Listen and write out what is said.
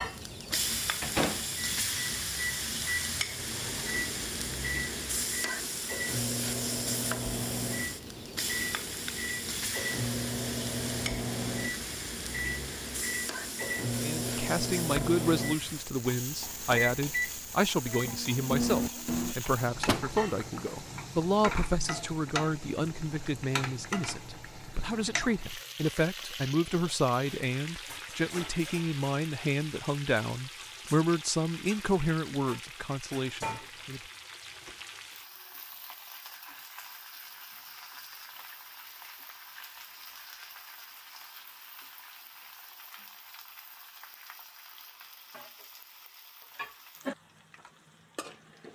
Casting my good resolutions to the winds, I added, I shall be going to see him myself, and perhaps Dr. Thorndyke will go. The law professes to regard the unconvicted man as innocent, but how does it treat him? In effect, I moved to her side and, gently taking in mine the hand that hung down, murmured some incoherent words of consolation.